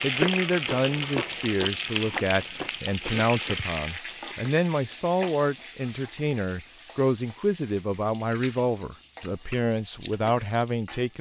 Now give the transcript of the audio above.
They bring me their guns and spears to look at and pronounce upon, and then my stalwart entertainer grows inquisitive about my revolver appearance without having taken